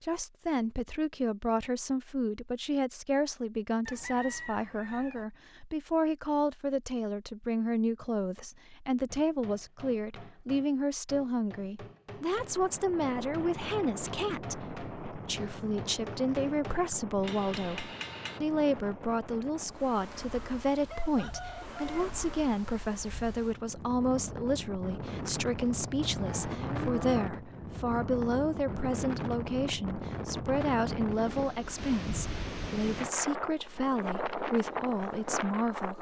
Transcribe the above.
Just then Petruchio brought her some food, but she had scarcely begun to satisfy her hunger before he called for the tailor to bring her new clothes, and the table was cleared, leaving her still hungry. "That's what's the matter with Hannah's cat," cheerfully chipped in the irrepressible Waldo. The labor brought the little squad to the coveted point, and once again Professor Featherwit was almost literally stricken speechless, for there, far below their present location, spread out in level expanse, lay the secret valley with all its marvel.